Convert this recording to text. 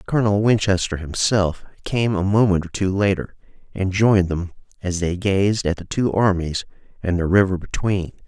Colonel Winchester himself came a moment or two later and joined them as they gazed at the two armies and the river between.